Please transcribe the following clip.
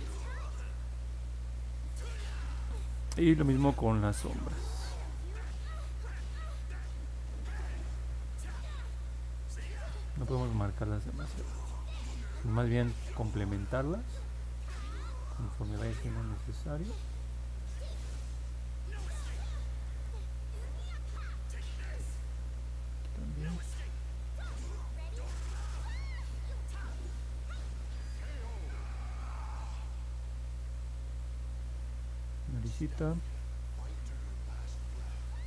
Y lo mismo con las sombras. No podemos marcarlas demasiado, más bien complementarlas conforme vaya siendo necesario. También. Naricita.